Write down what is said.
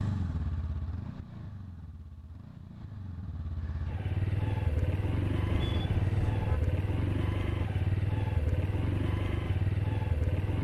(no speech)